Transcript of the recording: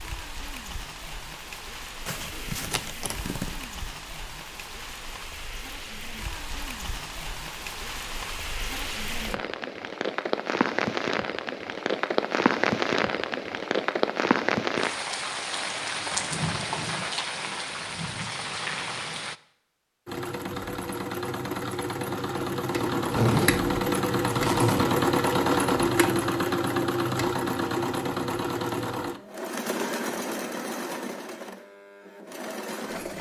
(no speech)